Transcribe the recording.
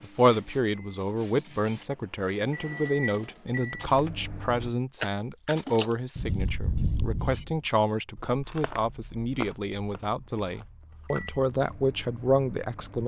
Before the period was over, Whitburn's secretary entered with a note in the college president's hand and over his signature, requesting Chalmers to come to his office immediately and without delay. Went toward that which had wrung the exclamation